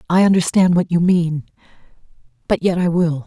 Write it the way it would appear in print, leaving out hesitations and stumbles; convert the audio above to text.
I understand what you mean, but yet I will.